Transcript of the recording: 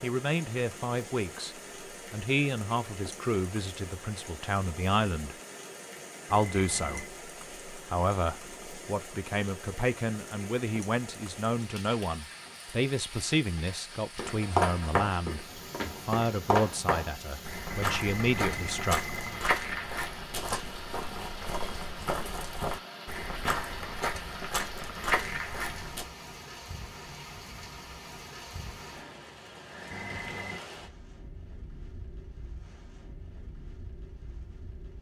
He remained here 5 weeks, and he and half of his crew visited the principal town of the island. I'll do so. However, what became of Kopeikin and whither he went is known to no one. Davis, perceiving this, got between her and the land, and fired a broadside at her, when she immediately struck.